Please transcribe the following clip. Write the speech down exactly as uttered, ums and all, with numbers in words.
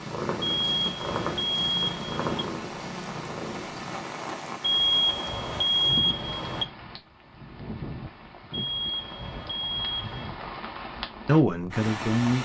No one could have been